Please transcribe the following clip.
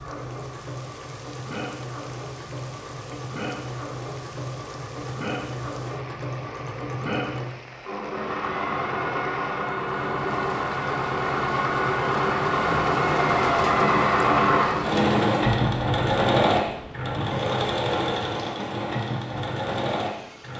(no speech)